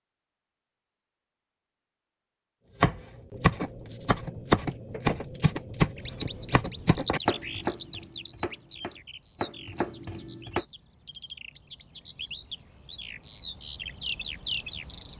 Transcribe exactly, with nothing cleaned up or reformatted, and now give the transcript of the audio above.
(no speech)